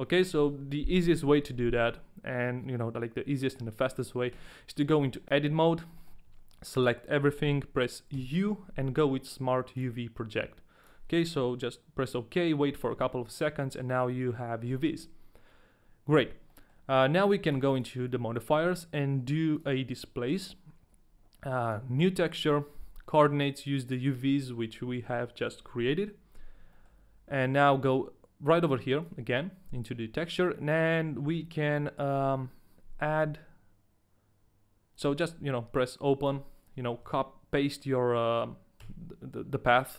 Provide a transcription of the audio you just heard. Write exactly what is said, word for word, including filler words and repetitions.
Okay, so the easiest way to do that, and you know, like the easiest and the fastest way, is to go into edit mode, select everything, press U, and go with Smart U V Project. Okay, so just press OK, wait for a couple of seconds, and now you have U Vs. Great. Uh, now we can go into the modifiers and do a displace, uh, new texture, coordinates, use the U Vs which we have just created, and now go right over here again into the texture, and we can um, add, so just, you know, press open, you know, copy paste your uh, the, the path